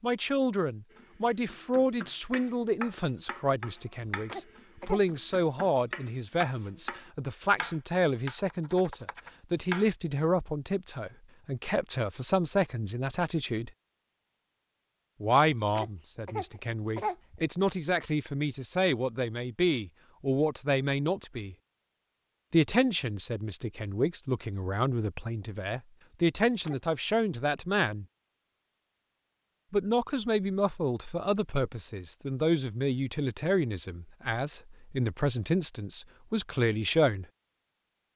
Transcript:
"My children! My defrauded, swindled infants!" cried Mr. Kenwigs, pulling so hard in his vehemence at the flaxen tail of his second daughter that he lifted her up on tiptoe, and kept her for some seconds in that attitude. "Why, ma'am," said Mr. Kenwigs, "it's not exactly for me to say what they may be, or what they may not be." "The attention," said Mr. Kenwigs, looking around with a plaintive air, "the attention that I've shown to that man." "But knockers may be muffled for other purposes than those of mere utilitarianism, as, in the present instance, was clearly shown."